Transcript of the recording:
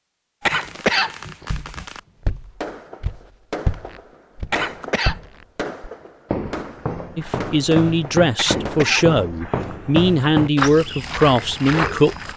Is only dressed for show. Mean handiwork of craftsman, cook,